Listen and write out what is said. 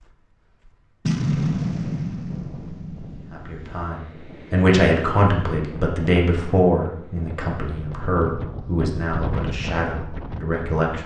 Happier time, and which I had contemplated but the day before in the company of her who was now but a shadow and a recollection.